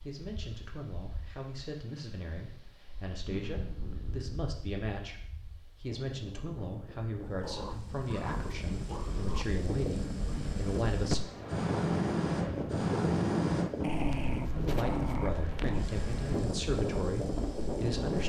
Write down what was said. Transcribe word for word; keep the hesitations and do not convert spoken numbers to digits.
He has mentioned to Cornwall how he said to Missus Veneering, "Anastasia, this must be a match." He has mentioned to Twemlow how he regards Sophronia Akersham, a mature young lady, in the line of a from the light of his brother, Frank Templeton, in the conservatory. It is understood